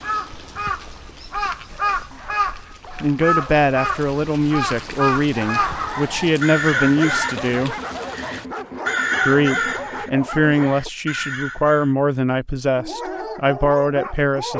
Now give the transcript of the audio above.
and go to bed after a little music or reading, which she had never been used to do. 3. And fearing lest she should require more than I possessed, I borrowed at Paris a